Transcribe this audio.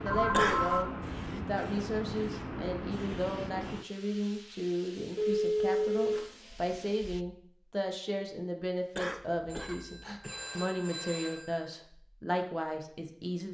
the library without resources, and even though not contributing to the increase of capital by saving, thus shares in the benefits of increasing money material, thus likewise is easily